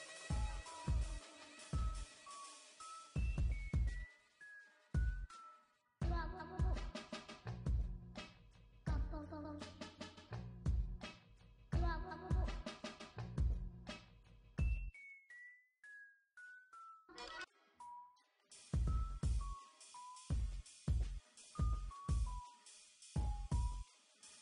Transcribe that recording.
(no speech)